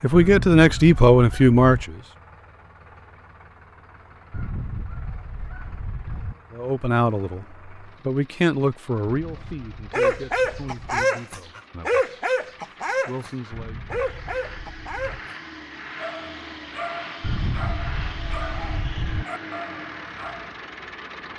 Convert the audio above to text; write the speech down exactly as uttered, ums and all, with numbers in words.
If we get to the next depot in a few marches, they'll open out a little, but we can't look for a real feed until we get to twenty-three depot. No. Wilson's Lake.